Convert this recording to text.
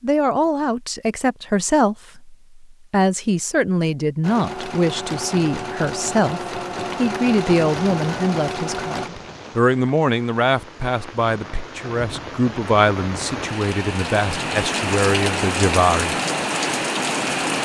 They are all out except herself. As he certainly did not wish to see herself, he greeted the old woman and left his card. During the morning, the raft passed by the picturesque group of islands situated in the vast estuary of the Javari.